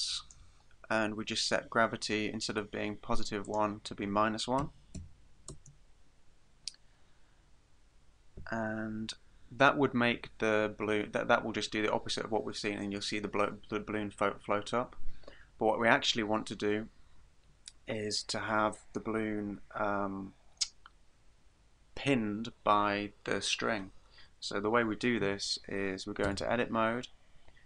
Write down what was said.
and we just set gravity, instead of being +1, to be -1. And that would make the balloon, that will just do the opposite of what we've seen, and you'll see the balloon float up. But what we actually want to do is to have the balloon pinned by the string. So the way we do this is we go into edit mode,